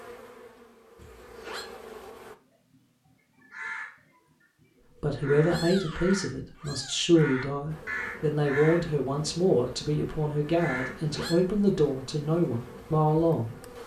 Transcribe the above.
But whoever ate a piece of it must surely die. Then they warned her once more to be upon her guard and to open the door to no one, mile long,